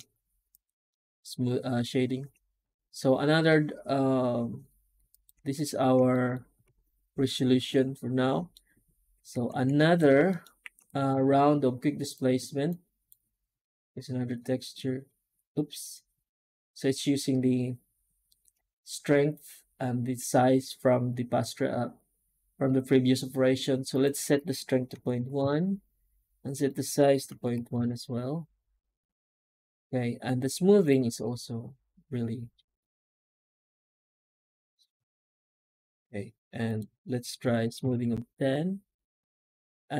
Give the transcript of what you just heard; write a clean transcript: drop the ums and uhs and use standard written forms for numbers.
smooth shading. So another this is our resolution for now. So another round of quick displacement. There's another texture. Oops. So it's using the strength and the size from the past from the previous operation. So let's set the strength to 0.1 and set the size to 0.1 as well. Okay, and the smoothing is also really okay. And let's try smoothing of 10.